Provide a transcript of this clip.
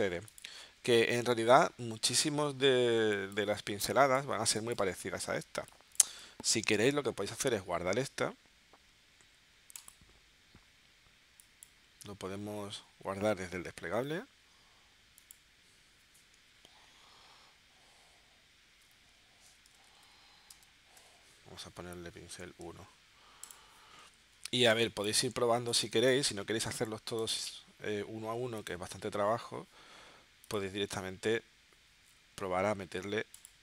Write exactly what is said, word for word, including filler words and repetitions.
sucede? Que en realidad muchísimos de, de las pinceladas van a ser muy parecidas a esta. Si queréis, lo que podéis hacer es guardar esta. Lo podemos guardar desde el desplegable. Vamos a ponerle pincel uno. Y a ver, podéis ir probando si queréis. Si no queréis hacerlos todos eh, uno a uno, que es bastante trabajo, podéis directamente probar a meterle